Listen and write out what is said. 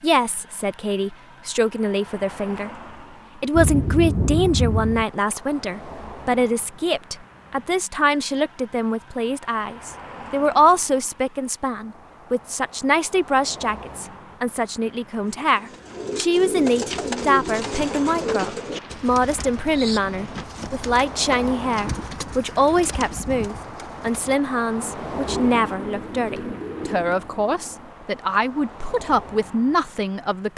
"Yes," said Katy, stroking a leaf with her finger. "It was in great danger one night last winter, but it escaped." At this time she looked at them with pleased eyes. They were all so spick and span, with such nicely brushed jackets and such neatly combed hair. She was a neat, dapper, pink and white girl, modest and prim in manner, with light shiny hair, which always kept smooth, and slim hands, which never looked dirty. "Her, of course, that I would put up with nothing of the